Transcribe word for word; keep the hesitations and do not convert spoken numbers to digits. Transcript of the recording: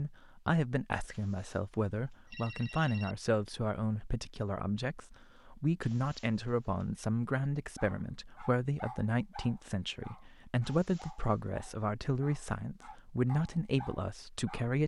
I have been asking myself whether, while confining ourselves to our own particular objects, we could not enter upon some grand experiment worthy of the nineteenth century, and whether the progress of artillery science would not enable us to carry it